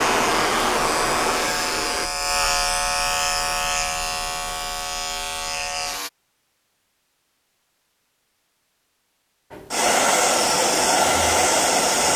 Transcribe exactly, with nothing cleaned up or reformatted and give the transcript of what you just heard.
(no speech)